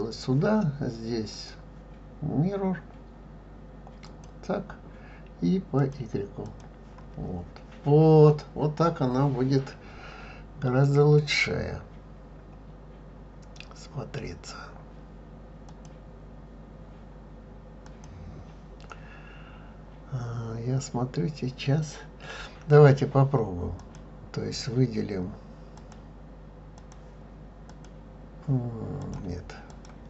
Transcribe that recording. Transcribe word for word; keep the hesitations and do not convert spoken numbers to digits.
Сюда, здесь mirror, так, и по Y. Вот. Вот, вот так она будет гораздо лучше смотреться. Я смотрю сейчас. Давайте попробуем. То есть выделим. Нет.